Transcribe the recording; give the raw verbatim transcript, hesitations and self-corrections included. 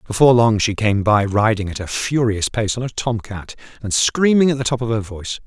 Before long she came by riding at a furious pace on a tomcat and screaming at the top of her voice.